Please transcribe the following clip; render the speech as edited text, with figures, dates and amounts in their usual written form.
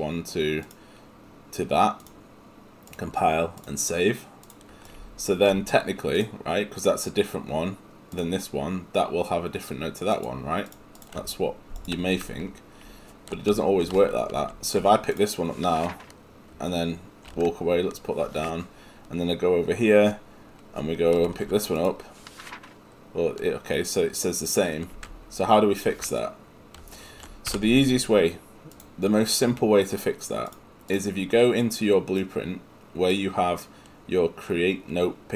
one to that, compile and save. So then technically, right, because that's a different one than this one, that will have a different note to that one, right? That's what you may think, but it doesn't always work like that. So if I pick this one up now and then walk away, let's put that down, and then I go over here and we go and pick this one up, well, okay, so it says the same. So how do we fix that? So the easiest way, the most simple way to fix that is if you go into your blueprint where you have your create note